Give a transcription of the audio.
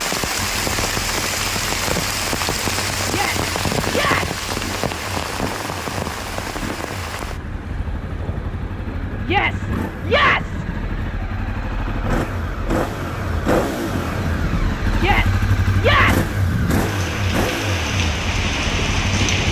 Yes! Yes!